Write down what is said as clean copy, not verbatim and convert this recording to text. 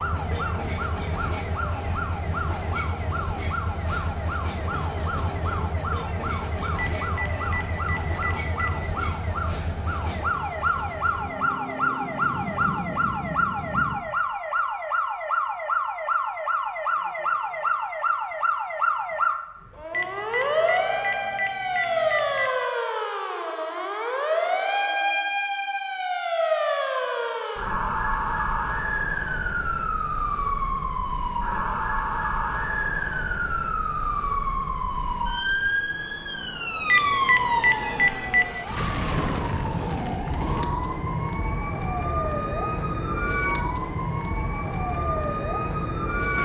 (no speech)